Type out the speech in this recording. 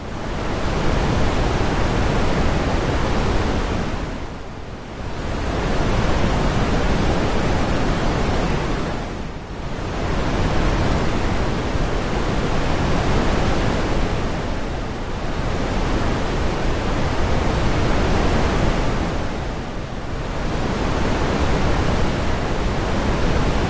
(no speech)